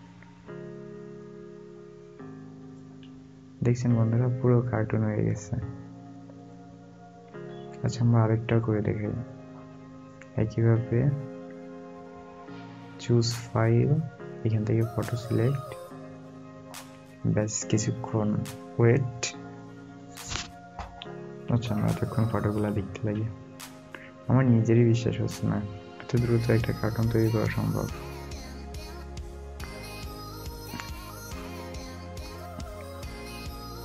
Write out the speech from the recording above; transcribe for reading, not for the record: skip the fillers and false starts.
দেখছেন বন্ধুরা পুরো কার্টুন হয়ে গেছে। আচ্ছা আমরা আরেকটা করে দেখাই। একইভাবে চুজ ফাইল, এখান থেকে ফটো সিলেক্ট, ব্যাস কিছুক্ষণ ওয়েট। আচ্ছা আমরা এতক্ষণ ফটোগুলো দেখতে লাগি, আমার নিজেরই বিশ্বাস হচ্ছে না এত দ্রুত একটা কার্টুন তৈরি করা সম্ভব।